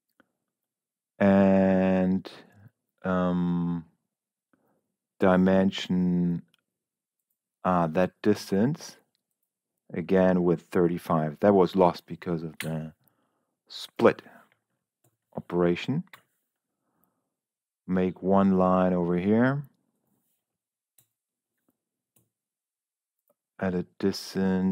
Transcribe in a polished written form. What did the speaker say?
and dimension that distance again with 35. That was lost because of the split operation. Make one line over here at a distance